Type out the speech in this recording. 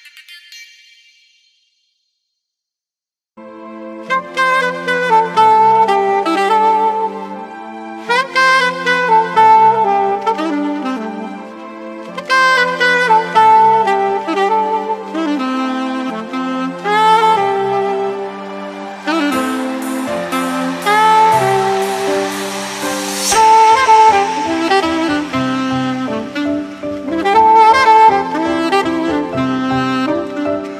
(no speech)